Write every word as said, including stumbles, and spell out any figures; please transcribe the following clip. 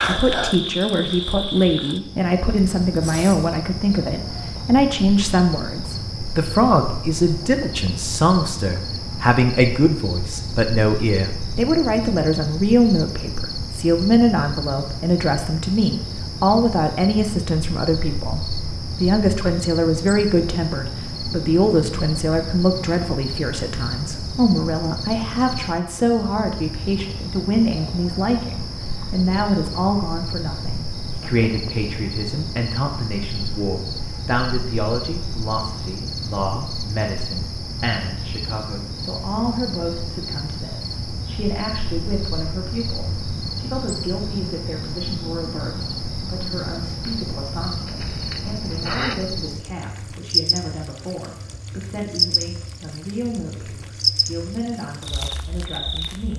I put teacher where he put lady, and I put in something of my own when I could think of it, and I changed some words. The frog is a diligent songster, having a good voice but no ear. They were to write the letters on real notepaper, seal them in an envelope, and address them to me, all without any assistance from other people. The youngest twin sailor was very good-tempered, but the oldest twin sailor can look dreadfully fierce at times. Oh, Marilla, I have tried so hard to be patient and to win Anthony's liking, and now it has all gone for nothing. He created patriotism and taught the nation's war, founded theology, philosophy, law, medicine, and Chicago. So all her boasts had come to this. She had actually whipped one of her pupils. She felt as guilty as if their positions were reversed, but to her unspeakable astonishment, Anthony not only lifted his cap, which he had never done before, but said easily, on real notepaper, sealed them in an envelope, and addressed them to me.